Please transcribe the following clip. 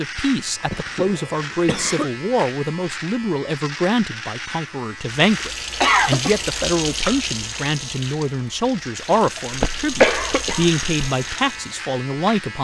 of peace at the close of our great Civil War were the most liberal ever granted by conqueror to vanquish, and yet the federal pensions granted to Northern soldiers are a form of tribute, being paid by taxes falling alike upon